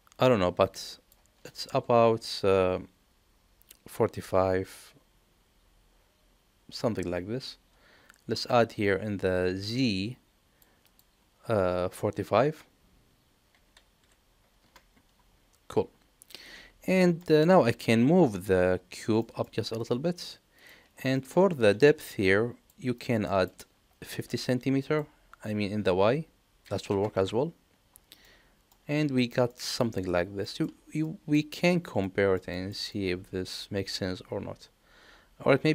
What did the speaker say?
I don't know, but it's about 45, something like this. Let's add here in the Z 45. Cool. And now I can move the cube up just a little bit. And for the depth here, you can add 50 centimeter. I mean in the Y. That will work as well. And we got something like this. We can compare it and see if this makes sense or not. Or it may